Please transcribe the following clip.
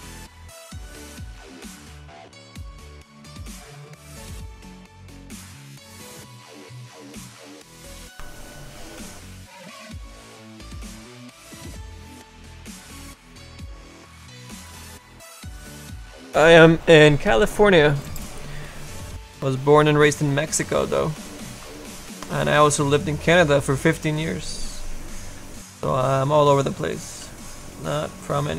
I am in California. I was born and raised in Mexico though. And I also lived in Canada for 15 years. So I'm all over the place. Not from any